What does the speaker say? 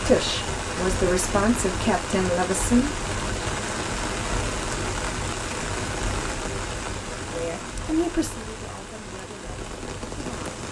"Tush," was the response of Captain Levison. And he proceeded to open the other leg.